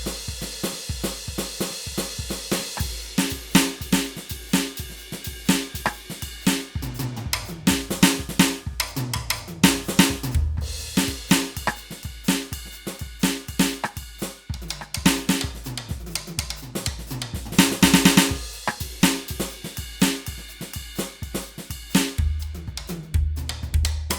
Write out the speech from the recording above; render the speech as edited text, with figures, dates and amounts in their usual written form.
(no speech)